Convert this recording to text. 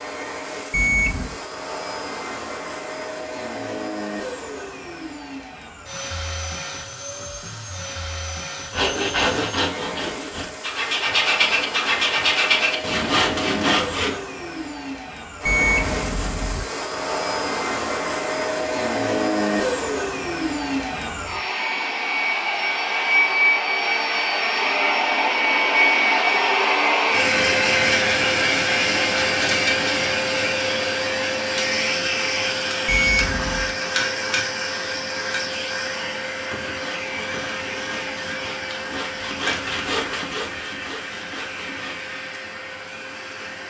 (no speech)